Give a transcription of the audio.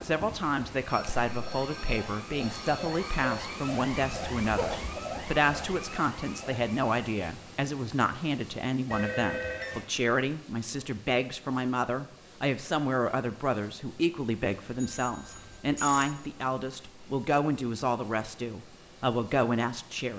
Several times they caught sight of a folded paper being stealthily passed from one desk to another, but as to its contents they had no idea, as it was not handed to any one of them. "Look, Charity, my sister begs for my mother. I have somewhere or other brothers who equally beg for themselves, and I, the eldest, will go and do as all the rest do. I will go and ask Charity."